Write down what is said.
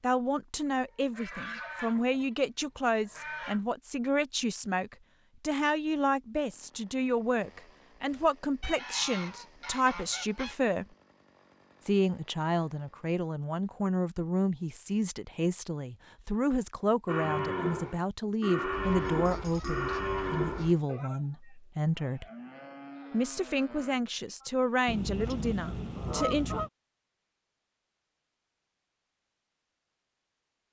They'll want to know everything from where you get your clothes and what cigarettes you smoke to how you like best to do your work and what complexioned typist you prefer. Seeing a child in a cradle in one corner of the room, he seized it hastily, threw his cloak around it, and was about to leave when the door opened and the evil one entered. Mr. Fink was anxious to arrange a little dinner to introduce